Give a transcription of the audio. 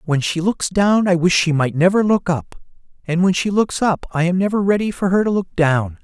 When she looks down, I wish she might never look up. And when she looks up, I am never ready for her to look down.